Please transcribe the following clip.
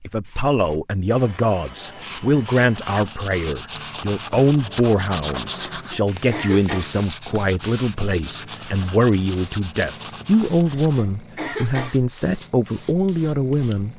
If Apollo and the other gods will grant our prayer, your own boarhounds shall get you into some quiet little place and worry you to death. You old woman, who have been set over all the other women,